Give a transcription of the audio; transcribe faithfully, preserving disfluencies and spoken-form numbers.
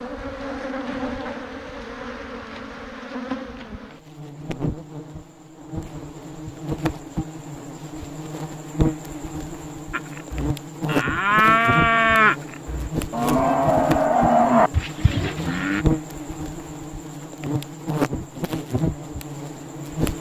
(no speech)